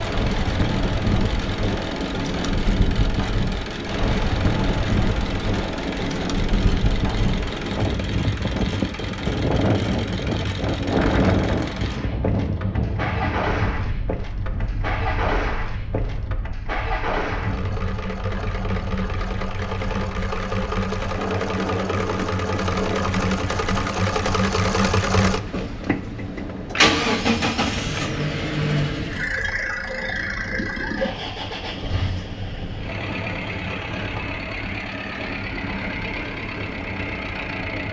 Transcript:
(no speech)